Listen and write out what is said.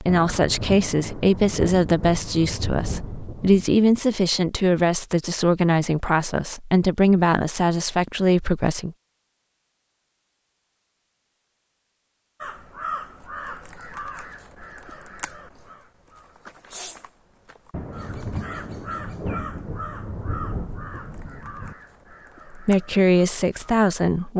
In all such cases, APIS is of the best use to us. It is even sufficient to arrest the disorganizing process and to bring about a satisfactorily progressing. Mercurius 6000